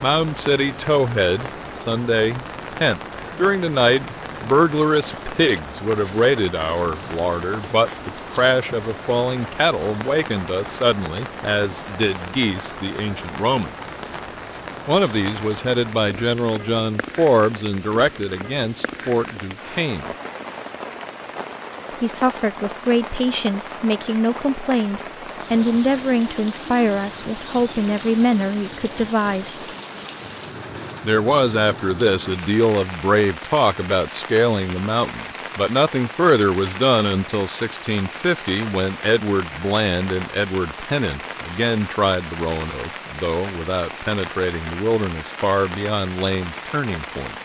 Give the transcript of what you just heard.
Mound City Towhead, Sunday 10th. During the night, burglarious pigs would have raided our larder, but the crash of a falling kettle wakened us suddenly, as did geese the ancient Romans. One of these was headed by General John Forbes and directed against Fort Duquesne. He suffered with great patience, making no complaint, and endeavoring to inspire us with hope in every manner he could devise. There was after this a deal of brave talk about scaling the mountains, but nothing further was done until 1650, when Edward Bland and Edward Tennant again tried the Roanoke, though without penetrating the wilderness far beyond Lane's turning point.